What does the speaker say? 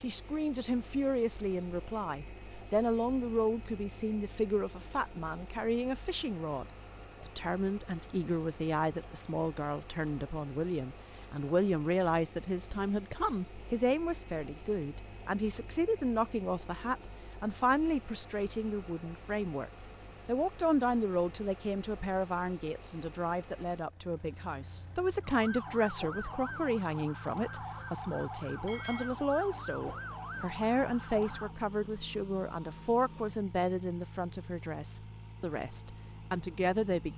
He screamed at him furiously in reply. Then along the road could be seen the figure of a fat man carrying a fishing rod. Determined and eager was the eye that the small girl turned upon William, and William realised that his time had come. His aim was fairly good, and he succeeded in knocking off the hat and finally prostrating the wooden framework. They walked on down the road till they came to a pair of iron gates and a drive that led up to a big house. There was a kind of dresser with crockery hanging from it, a small table and a little oil stove. Her hair and face were covered with sugar and a fork was embedded in the front of her dress. The rest, and together they began